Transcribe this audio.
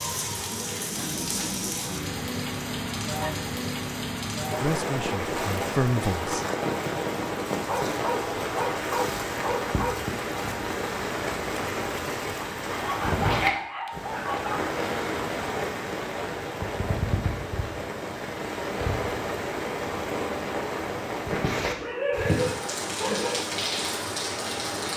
Restoration in a firm voice.